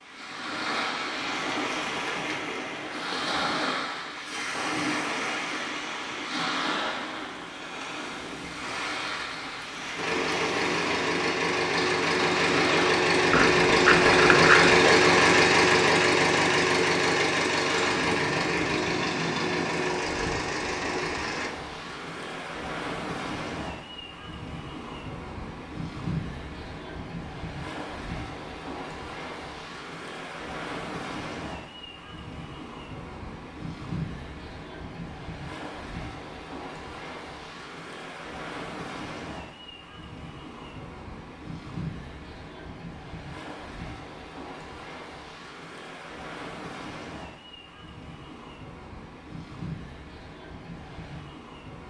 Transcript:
(no speech)